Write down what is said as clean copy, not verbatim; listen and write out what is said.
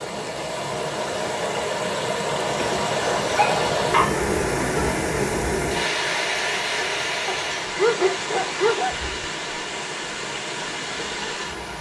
(no speech)